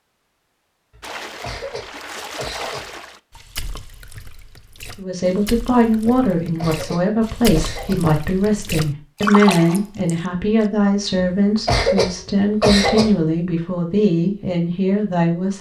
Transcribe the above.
He was able to find water in whatsoever place he might be resting. The man, and happy are thy servants, who stand continually before thee, and hear thy words.